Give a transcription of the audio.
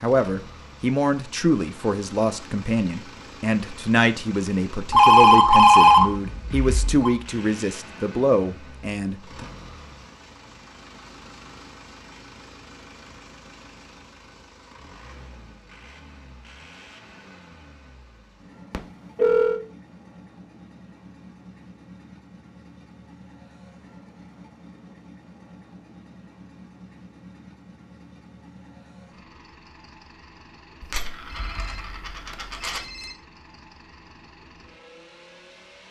However, he mourned truly for his lost companion, and tonight he was in a particularly pensive mood. He was too weak to resist the blow, and